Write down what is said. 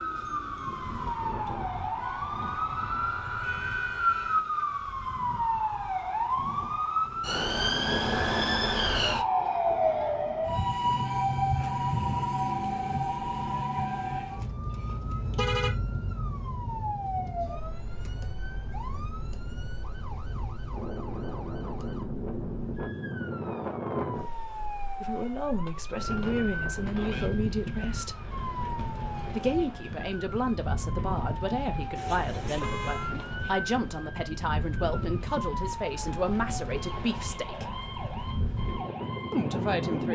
You were alone, expressing weariness and the need for immediate rest. The gamekeeper aimed a blunderbuss at the bard, but ere he could fire the delicate weapon, I jumped on the petty tyrant whelp and cudgelled his face into a macerated beefsteak. To fight him through